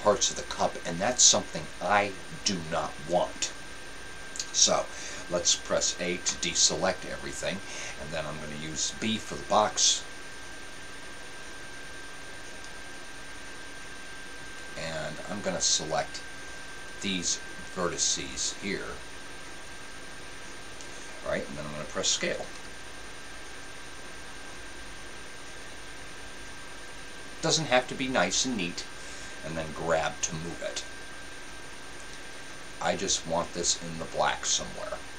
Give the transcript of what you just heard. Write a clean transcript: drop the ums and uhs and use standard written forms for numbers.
parts of the cup, and that's something I do not want. So let's press A to deselect everything, and then I'm going to use B for the box, and I'm going to select these vertices here. Alright, and then I'm going to press scale. Doesn't have to be nice and neat, and then grab to move it. I just want this in the black somewhere.